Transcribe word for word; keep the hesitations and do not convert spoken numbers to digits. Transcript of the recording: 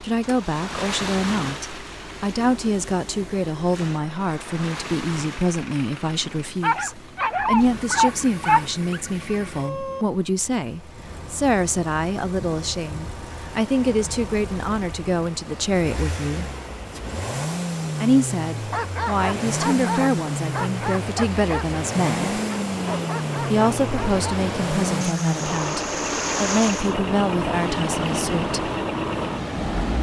Should I go back, or should I not? I doubt he has got too great a hold on my heart for me to be easy presently if I should refuse. And yet this gypsy information makes me fearful. What would you say? Sir, said I, a little ashamed, I think it is too great an honor to go into the chariot with you. And he said, why, these tender fair ones, I think, bear fatigue better than us men. He also proposed to make him presents on that account. At length he prevailed with Artas in his suit.